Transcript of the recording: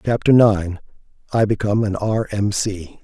Chapter 9. I Become an RMC.